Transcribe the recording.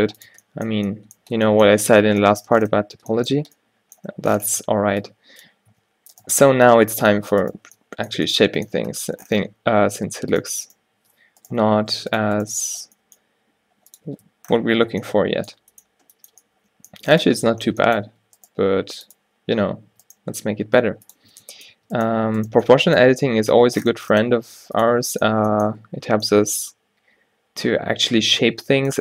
I mean, you know what I said in the last part about topology. That's all right. So now it's time for actually shaping things, since it looks not as what we're looking for yet. Actually, it's not too bad, but you know, let's make it better. Proportional editing is always a good friend of ours. It helps us to actually shape things